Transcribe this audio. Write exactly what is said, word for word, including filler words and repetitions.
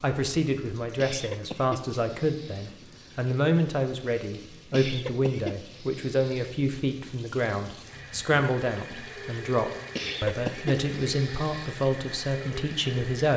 I proceeded with my dressing as fast as I could then, and the moment I was ready, opened the window, which was only a few feet from the ground, scrambled out, and dropped, however, that it was in part the fault of certain teaching of his own